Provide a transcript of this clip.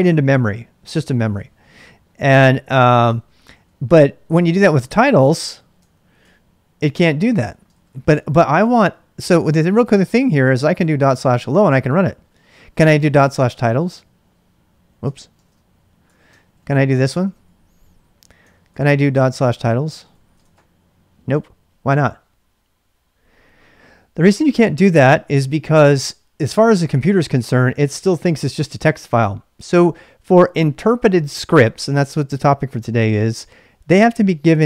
into memory, system memory. And but when you do that with titles, it can't do that. But I want, so the real cool thing here is I can do /hello and I can run it. Can I do /titles? Whoops. Can I do this one? Can I do /titles? Nope. Why not? The reason you can't do that is because as far as the computer is concerned, it still thinks it's just a text file. So for interpreted scripts, and that's what the topic for today is, they have to be given